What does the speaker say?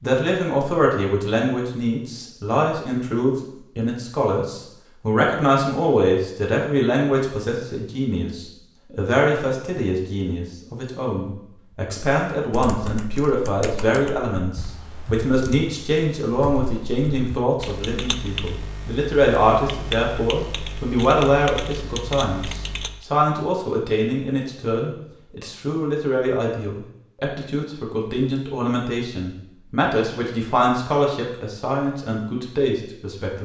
That living authority which language needs lies in truth in its scholars, who recognizing always that every language possesses a genius, a very fastidious genius, of its own, expand at once and purify its very elements, which must needs change along with the changing thoughts of living people. The literary artist, therefore, will be well aware of physical science, science also attaining in its turn its true literary ideal, aptitude for contingent ornamentation, matters which define scholarship as science and good taste respectively.